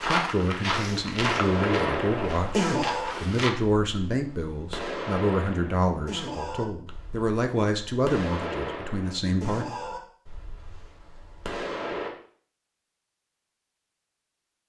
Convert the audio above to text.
top drawer contains an old jewelry, a gold watch. The middle drawer some bank bills, not over $100 all told. There were likewise 2 other mortgages between the same party.